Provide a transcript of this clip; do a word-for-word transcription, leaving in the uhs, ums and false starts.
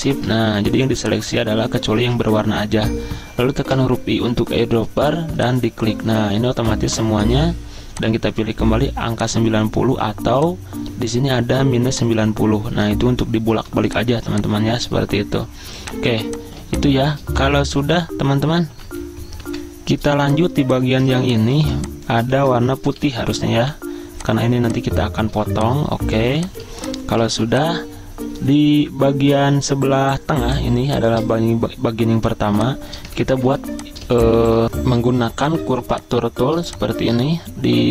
Sip. Nah, jadi yang diseleksi adalah kecuali yang berwarna aja. Lalu tekan huruf I untuk airdrop bar dan diklik. Nah, ini otomatis semuanya, dan kita pilih kembali angka sembilan puluh atau di sini ada minus sembilan puluh. Nah, itu untuk dibolak-balik aja teman-teman ya, seperti itu. Oke, itu ya. Kalau sudah teman-teman, kita lanjut di bagian yang ini, ada warna putih harusnya ya, karena ini nanti kita akan potong. Oke, kalau sudah, di bagian sebelah tengah ini adalah bagian yang pertama. Kita buat eh, menggunakan kurvatur tool seperti ini. Di